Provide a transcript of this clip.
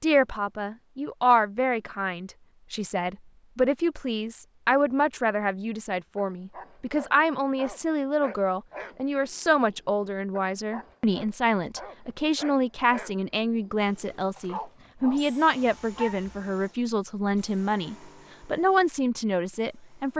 "Dear papa, you are very kind," she said; "but if you please, I would much rather have you decide for me, because I am only a silly little girl, and you are so much older and wiser." He was silent, occasionally casting an angry glance at Elsie, whom he had not yet forgiven for her refusal to lend him money; but no one seemed to notice it, and for